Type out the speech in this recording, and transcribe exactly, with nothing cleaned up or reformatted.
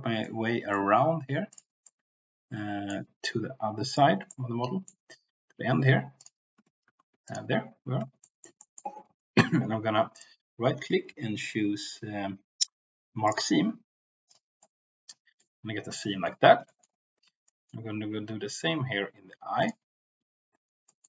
my way around here uh, to the other side of the model, to the end here. And there we are. And I'm gonna right click and choose um, mark seam. I'm gonna get a seam like that. I'm gonna go do the same here in the eye.